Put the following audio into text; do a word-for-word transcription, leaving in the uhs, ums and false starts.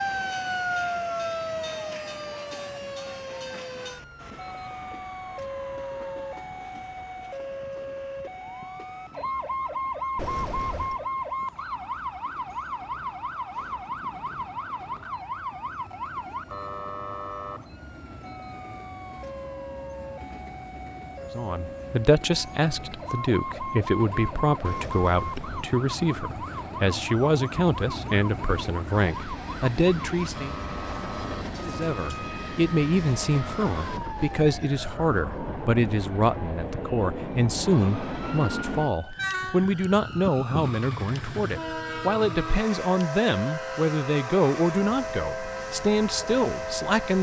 On, the Duchess asked the Duke if it would be proper to go out to receive her, as she was a countess and a person of rank. A dead tree stands as ever. It may even seem firmer, because it is harder, but it is rotten at the core, and soon must fall, when we do not know how men are going toward it, while it depends on them whether they go or do not go. Stand still, slacken